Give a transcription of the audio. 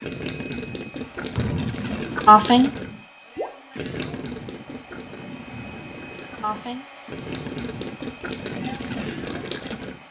coughing, coughing,